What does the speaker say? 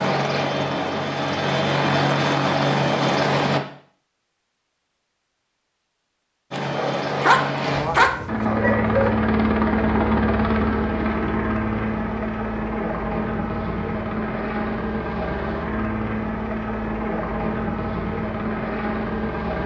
(no speech)